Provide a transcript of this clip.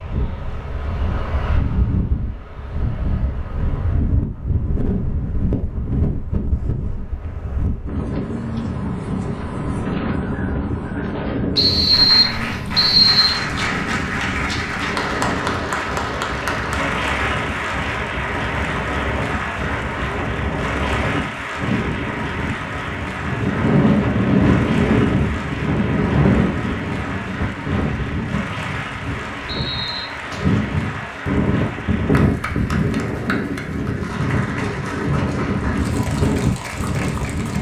(no speech)